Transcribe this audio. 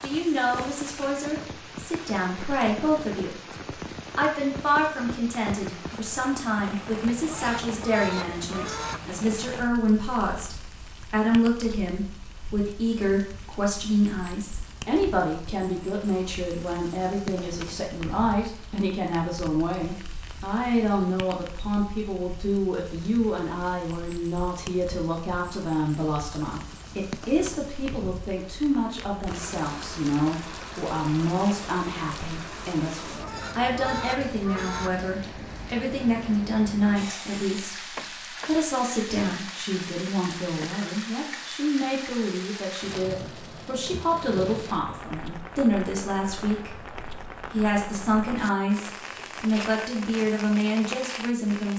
Do you know, Mrs. Poyser? Sit down, pray, both of you. I've been far from contented for some time with Mrs. Satchell's dairy management. As Mr. Irwine paused, Adam looked at him with eager, questioning eyes. Anybody can be good-natured when everything is exactly right, and he can have his own way. I don't know what the pond people would do if you and I were not here to look after them, Belostoma. It is the people who think too much of themselves, who are most unhappy in this world. I have done everything now, however. Everything that can be done tonight, at least. Let us all sit down. She didn't want to go away, yet she made believe that she did, for she popped a little fart for him. Dinner this last week. He has the sunken eyes, the neglected beard of a man just risen from